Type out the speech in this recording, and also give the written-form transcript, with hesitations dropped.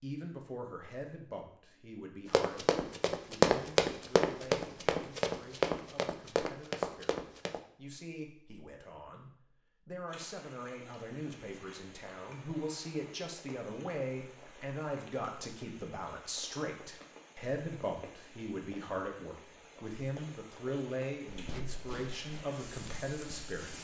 Even before her head had bumped, he would be armed, You see, he went on, there are 7 or 8 other newspapers in town who will see it just the other way, and I've got to keep the balance straight. Head had bumped, he would be hard at work. With him, the thrill lay in the inspiration of the competitive spirit.